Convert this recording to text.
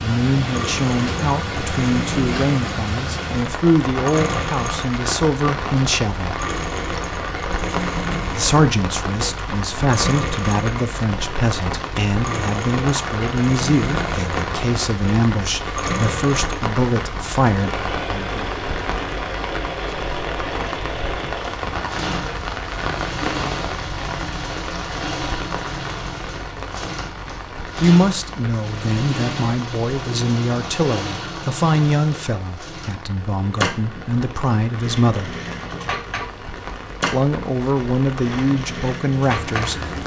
The moon had shone out between two rain clouds and threw the old house into silver and shadow. The sergeant's wrist was fastened to that of the French peasant, and it had been whispered in his ear that in case of an ambush, the first bullet fired You must know, then, that my boy was in the artillery, a fine young fellow, Captain Baumgarten, and the pride of his mother. Flung over one of the huge oaken rafters,